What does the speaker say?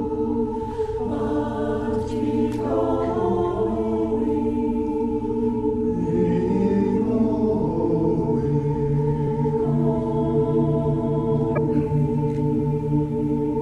(no speech)